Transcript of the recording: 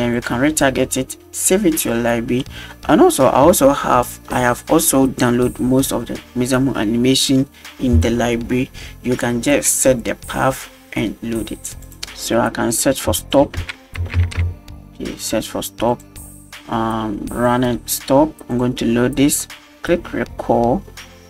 and you can retarget it, save it to your library. And also I have also downloaded most of the Mizamo animation in the library. You can just set the path and load it. So I can search for stop. Okay, search for stop, run and stop. I'm going to load this, click record,